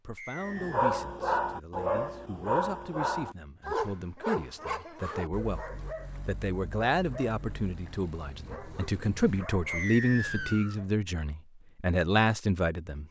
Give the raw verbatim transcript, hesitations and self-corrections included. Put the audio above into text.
profound obeisance to the ladies who rose up to receive them, and told them courteously that they were welcome, that they were glad of the opportunity to oblige them, and to contribute towards relieving the fatigues of their journey, and at last invited them